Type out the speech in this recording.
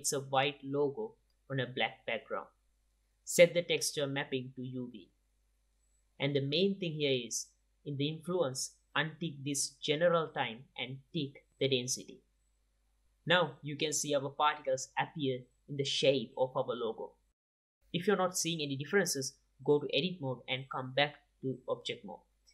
It's a white logo on a black background. Set the texture mapping to UV. And the main thing here is, in the influence, untick this general time and tick the density. Now you can see our particles appear in the shape of our logo. If you're not seeing any differences, go to edit mode and come back to object mode.